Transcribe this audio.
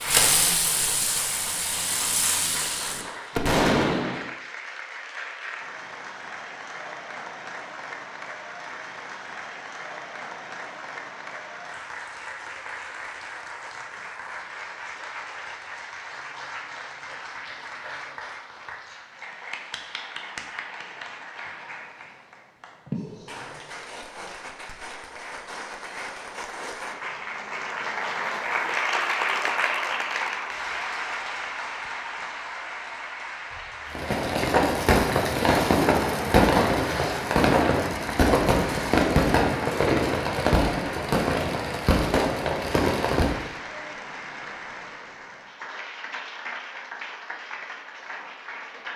(no speech)